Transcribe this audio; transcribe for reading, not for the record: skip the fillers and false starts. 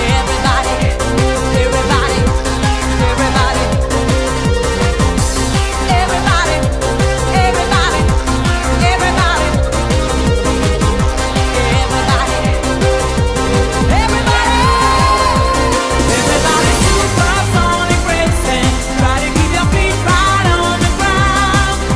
(no speech)